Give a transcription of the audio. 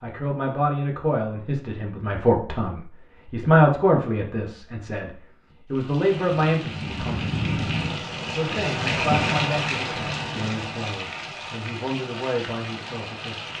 I curled my body in a coil and hissed at him with my forked tongue. He smiled scornfully at this and said, "It was the labor of my infancy to comfort you." So saying, I clasped my neck with his hand, going forward, and he wandered away by himself.